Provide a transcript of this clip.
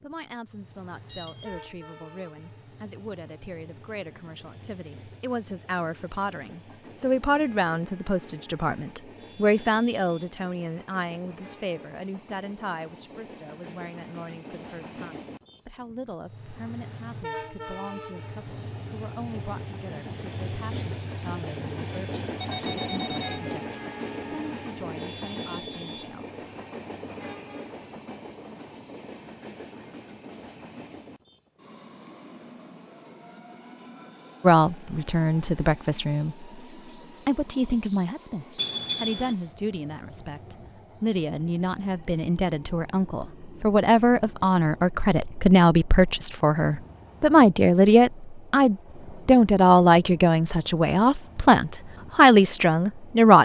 But my absence will not spell irretrievable ruin, as it would at a period of greater commercial activity. It was his hour for pottering, so he pottered round to the postage department, where he found the old Etonian eyeing with disfavor a new satin tie which Bristow was wearing that morning for the first time. But how little of permanent happiness could belong to a couple who were only brought together because their passions were stronger than their virtue, she could easily conjecture. Sam was enjoying the cutting off the entail. Rob returned to the breakfast room. And what do you think of my husband? Had he done his duty in that respect, Lydia need not have been indebted to her uncle for whatever of honor or credit could now be purchased for her. But my dear Lydia, I don't at all like your going such a way off. Plant, highly strung, neurotic.